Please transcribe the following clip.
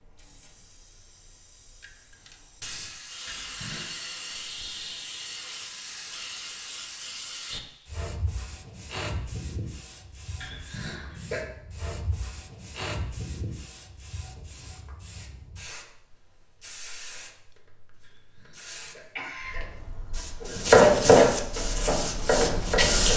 (no speech)